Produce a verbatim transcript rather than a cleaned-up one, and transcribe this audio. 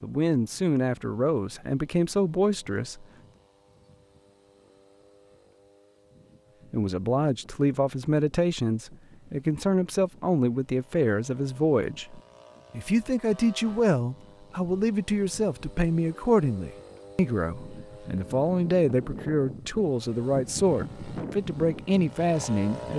The wind soon after rose and became so boisterous and was obliged to leave off his meditations and concern himself only with the affairs of his voyage. "If you think I teach you well, I will leave it to yourself to pay me accordingly." Negro, and the following day they procured tools of the right sort, fit to break any fastening